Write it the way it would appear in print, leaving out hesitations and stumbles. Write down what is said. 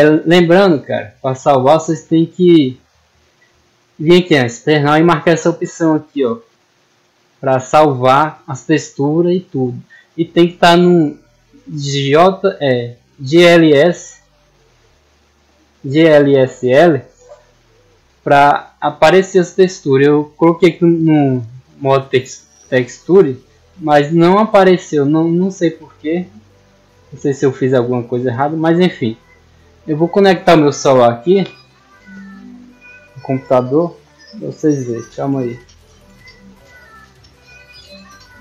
Lembrando, cara, para salvar vocês tem que vir aqui, ó, external, e marcar essa opção aqui, ó, para salvar as texturas e tudo. E tem que estar no GLSL para aparecer as texturas. Eu coloquei aqui no modo texture, mas não apareceu, não sei porquê, não sei se eu fiz alguma coisa errada, mas enfim, eu vou conectar o meu celular aqui no computador para vocês verem. Calma aí.